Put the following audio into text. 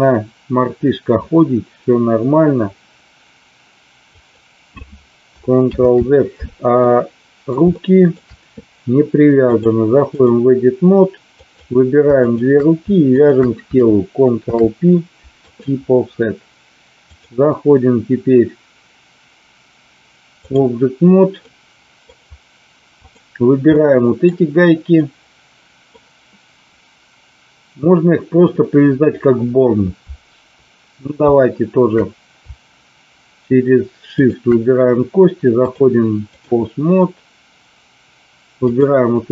Да, мартышка ходит, все нормально. Ctrl-Z. А руки не привязаны. Заходим в Edit Mode, выбираем две руки и вяжем к телу. Ctrl-P, Keep Offset. Заходим теперь в Object Mode, выбираем вот эти гайки. Можно их просто привязать как борн. Ну, давайте тоже через Shift выбираем кости, заходим в Pose Mode, выбираем вот